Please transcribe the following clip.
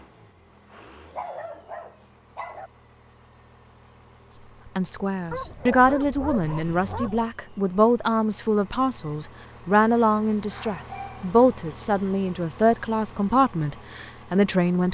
and squares. A regarded little woman in rusty black, with both arms full of parcels, ran along in distress, bolted suddenly into a third-class compartment, and the train went